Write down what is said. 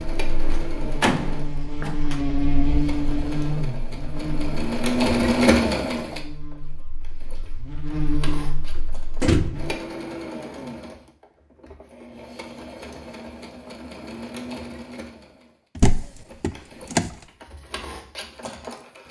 (no speech)